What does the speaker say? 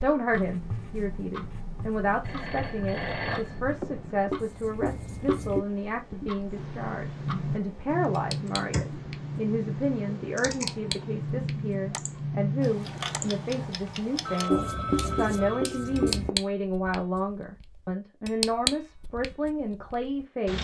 Don't hurt him, he repeated, and without suspecting it, his first success was to arrest the pistol in the act of being discharged, and to paralyze Marius, in whose opinion the urgency of the case disappeared, and who, in the face of this new thing, saw no inconvenience in waiting a while longer. An enormous, bristling, and clayey face